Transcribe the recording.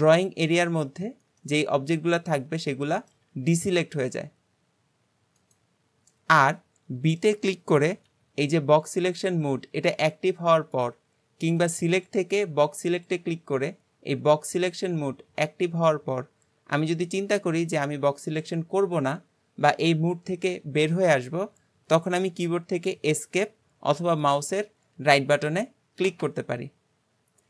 Drawing এরিয়ার মধ্যে যেই অবজেক্টগুলো থাকবে সেগুলা ডিসিলেক্ট হয়ে যায়। আর বিতে ক্লিক করে এই যে বক্স সিলেকশন মোড এটা অ্যাক্টিভ হওয়ার পর কিংবা সিলেক্ট থেকে বক্স সিলেক্টে ক্লিক করে এই বক্স সিলেকশন মোড অ্যাক্টিভ হওয়ার পর আমি যদি চিন্তা করি যে আমি বক্স সিলেকশন করব না বা এই মোড থেকে বের হয়ে আসব, তখন আমি কিবোর্ড থেকে এসকেপ অথবা মাউসের রাইট বাটনে ক্লিক করতে পারি।